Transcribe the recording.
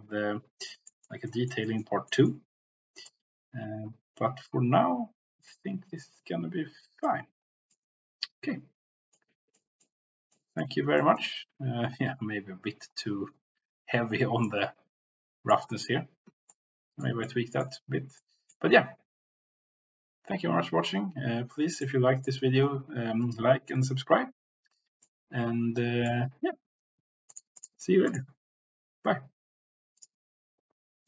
like a detailing part 2. But for now, I think this is going to be fine. Okay. Thank you very much. Yeah, maybe a bit too heavy on the roughness here. Maybe I tweak that a bit. But yeah, thank you very much for watching. Please, if you like this video, like and subscribe. And yeah, see you later. Bye.